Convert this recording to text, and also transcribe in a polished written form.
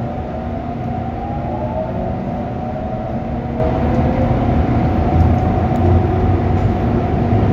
(no speech)